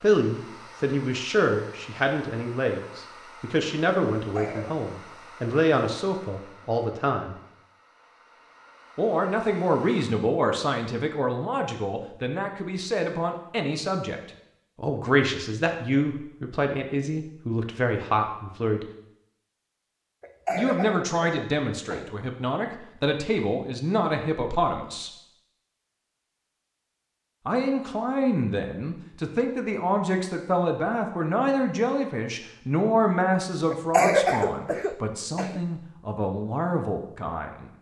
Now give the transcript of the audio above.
Billy said he was sure she hadn't any legs, because she never went away from home, and lay on a sofa all the time. Or nothing more reasonable or scientific or logical than that could be said upon any subject. "Oh, gracious, is that you?" replied Aunt Izzie, who looked very hot and flurried. You have never tried to demonstrate to a hypnotic that a table is not a hippopotamus. I incline, then, to think that the objects that fell at Bath were neither jellyfish nor masses of frog spawn, but something of a larval kind.